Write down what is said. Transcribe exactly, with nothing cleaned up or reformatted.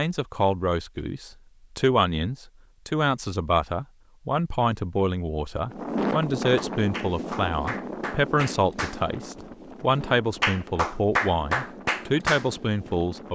of cold roast goose, two onions, two ounces of butter, one pint of boiling water, one dessertspoonful of flour, pepper and salt to taste, one tablespoonful of port wine, two tablespoonfuls